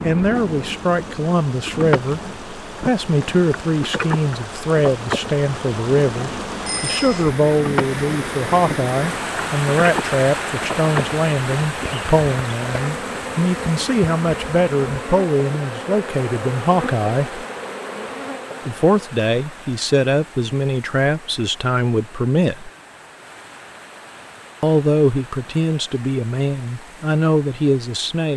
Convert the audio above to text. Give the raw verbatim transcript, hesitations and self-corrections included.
And there we strike Columbus River. Pass me two or three skeins of thread to stand for the river. The Sugar Bowl will be for Hawkeye, and the Rat Trap for Stone's Landing, Napoleon Landing. And you can see how much better Napoleon is located than Hawkeye. The fourth day, he set up as many traps as time would permit. Although he pretends to be a man, I know that he is a snake.